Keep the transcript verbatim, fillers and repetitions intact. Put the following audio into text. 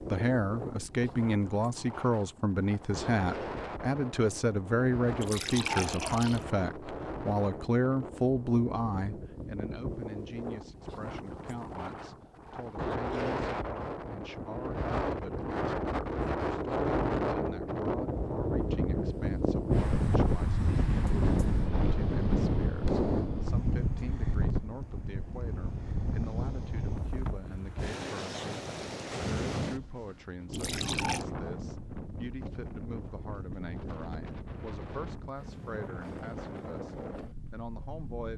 The hair, escaping in glossy curls from beneath his hat, added to a set of very regular features a fine effect, while a clear, full blue eye and an open, ingenious expression of countenance told of genuineness and chivalric relevance in that broad, far-reaching expanse of water which lies between two hemispheres, some fifteen degrees north of the equator, in the latitude of Cuba and the Cape Verdes. There is true poetry in such beauty as this, beauty fit to move the heart of an anchorite. Was a first-class freighter and passing vessel, and on the home voyage